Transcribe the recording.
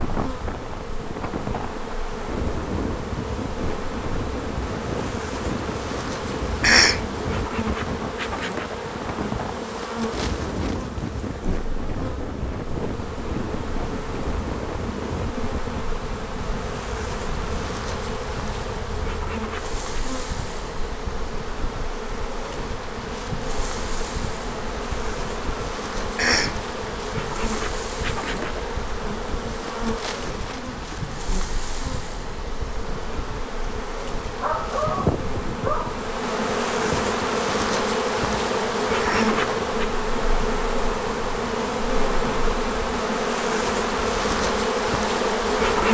(no speech)